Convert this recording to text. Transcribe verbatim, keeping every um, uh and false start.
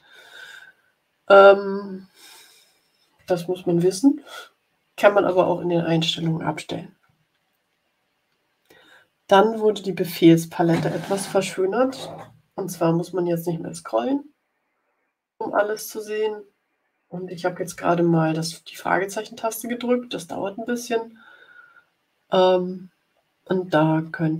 Ähm, das muss man wissen. Kann man aber auch in den Einstellungen abstellen. Dann wurde die Befehlspalette etwas verschönert. Und zwar muss man jetzt nicht mehr scrollen, um alles zu sehen. Und ich habe jetzt gerade mal das, die Fragezeichen-Taste gedrückt. Das dauert ein bisschen. Ähm, und da könnt